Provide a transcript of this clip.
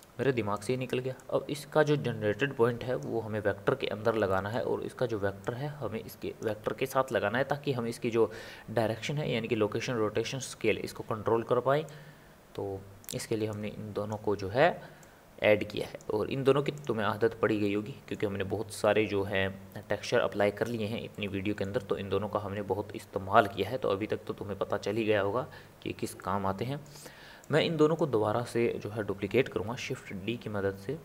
मेरे दिमाग से ही निकल गया। अब इसका जो जनरेटेड पॉइंट है वो हमें वेक्टर के अंदर लगाना है और इसका जो वेक्टर है हमें इसके वेक्टर के साथ लगाना है ताकि हम इसकी जो डायरेक्शन है यानी कि लोकेशन, रोटेशन, स्केल इसको कंट्रोल कर पाएँ। तो इसके लिए हमने इन दोनों को जो है ऐड किया है और इन दोनों की तुम्हें आदत पड़ी गई होगी क्योंकि हमने बहुत सारे जो है टेक्सचर अप्लाई कर लिए हैं इतनी वीडियो के अंदर, तो इन दोनों का हमने बहुत इस्तेमाल किया है। तो अभी तक तो तुम्हें पता चल ही गया होगा कि किस काम आते हैं। मैं इन दोनों को दोबारा से जो है डुप्लिकेट करूँगा शिफ्ट D की मदद से